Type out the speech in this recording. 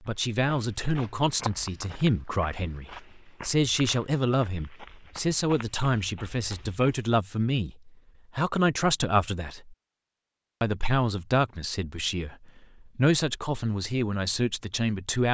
"But she vows eternal constancy to him," cried Henry; "says she shall ever love him; says so at the time she professes devoted love for me. How can I trust her after that?" "By the powers of darkness," said Bouchier, "no such coffin was here when I searched the chamber 2 hours ago.